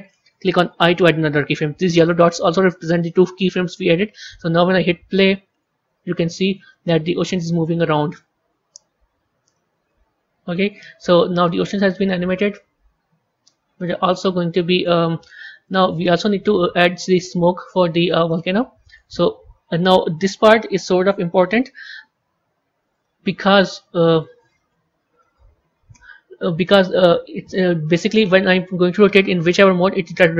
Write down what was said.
click on I to add another keyframe. These yellow dots also represent the 2 keyframes we added. So now when I hit play, you can see that the ocean is moving around. Okay, so now the ocean has been animated. We're also going to be now we also need to add the smoke for the volcano. So now this part is sort of important because it's basically when I'm going to rotate in whichever mode, it